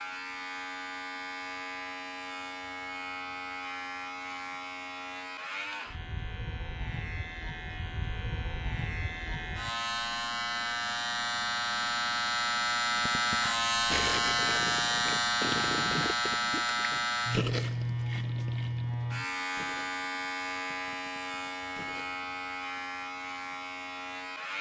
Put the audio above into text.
(no speech)